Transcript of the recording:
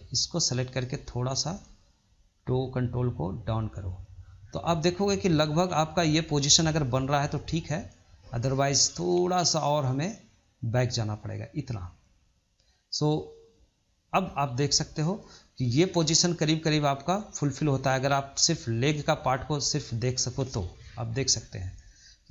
इसको सेलेक्ट करके थोड़ा सा टो कंट्रोल को डाउन करो तो आप देखोगे कि लगभग आपका ये पोजीशन अगर बन रहा है तो ठीक है, अदरवाइज़ थोड़ा सा और हमें बैक जाना पड़ेगा इतना। सो अब आप देख सकते हो कि ये पोजीशन करीब करीब आपका फुलफिल होता है। अगर आप सिर्फ लेग का पार्ट को सिर्फ देख सको तो आप देख सकते हैं